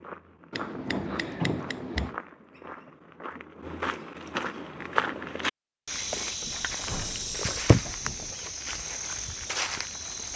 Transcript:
(no speech)